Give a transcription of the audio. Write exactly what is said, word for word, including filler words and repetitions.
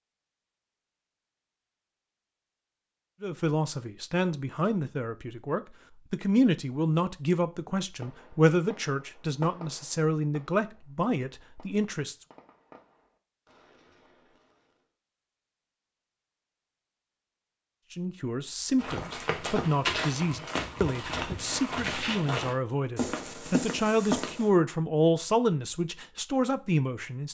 The philosophy stands behind the therapeutic work, the community will not give up the question whether the church does not necessarily neglect by it the interests cures symptoms but not diseases. That secret feelings are avoided, that the child is cured from all sullenness which stores up the emotion